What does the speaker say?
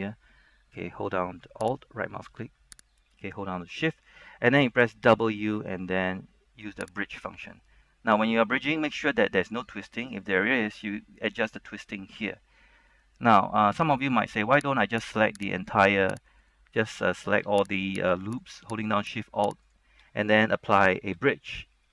here. Okay, hold down Alt, right mouse click. Okay, hold down the Shift, and then you press W and then use the bridge function. Now when you are bridging, make sure that there's no twisting. If there is, you adjust the twisting here. Now some of you might say, why don't I just select the entire, select all the loops, holding down Shift Alt, and then apply a bridge.